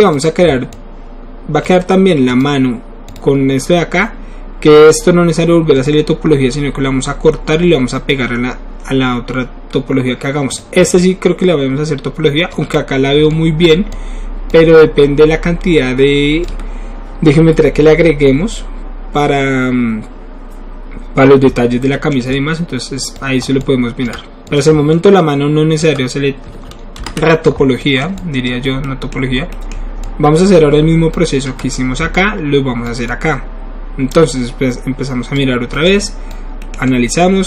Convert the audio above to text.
Vamos a crear, va a quedar también la mano con esto de acá, que esto no es necesario volver a hacerle topología, sino que lo vamos a cortar y lo vamos a pegar a la otra topología que hagamos. Esta sí creo que la vamos a hacer topología, aunque acá la veo muy bien, pero depende de la cantidad de geometría que le agreguemos para los detalles de la camisa y demás. Entonces ahí se lo podemos mirar, pero hasta el momento la mano no es necesario hacerle retopología, diría yo, no topología. Vamos a hacer ahora el mismo proceso que hicimos acá, lo vamos a hacer acá. Entonces pues, empezamos a mirar otra vez, analizamos,